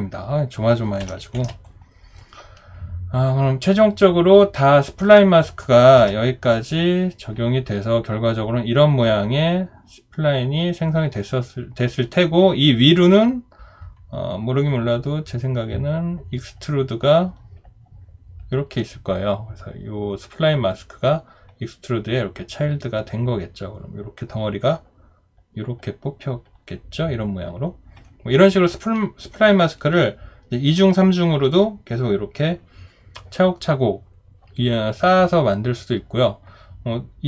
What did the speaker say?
조마조마해가지고. 그럼 최종적으로 다 스플라인 마스크가 여기까지 적용이 돼서 결과적으로는 이런 모양의 스플라인이 생성이 됐을 테고, 이 위로는 모르긴 몰라도 제 생각에는 익스트루드가 이렇게 있을 거예요. 그래서 이 스플라인 마스크가 익스트루드에 이렇게 차일드가 된 거겠죠. 그럼 이렇게 덩어리가 이렇게 뽑혔겠죠. 이런 모양으로. 뭐 이런 식으로 스플라인 마스크를 2중, 3중으로도 계속 이렇게 차곡차곡 쌓아서 만들 수도 있고요.